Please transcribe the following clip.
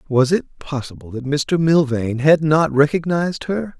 Was it possible that Mr. Milvain had not recognized her?